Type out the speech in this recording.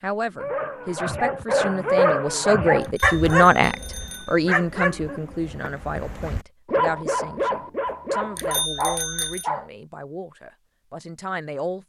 However, his respect for Sir Nathaniel was so great that he would not act, or even come to a conclusion on a vital point, without his sanction. Some of them were worn originally by water, but in time they all